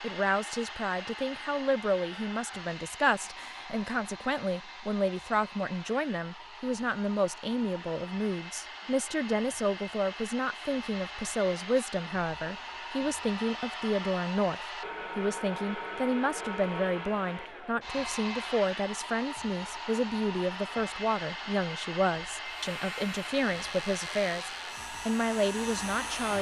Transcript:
It roused his pride to think how liberally he must have been discussed, and consequently, when Lady Throckmorton joined them, he was not in the most amiable of moods. Mr. Dennis Oglethorpe was not thinking of Priscilla's wisdom, however. He was thinking of Theodora North. He was thinking that he must have been very blind not to have seen before that his friend's niece was a beauty of the first water, young as she was, of interference with his affairs, and my lady was not charged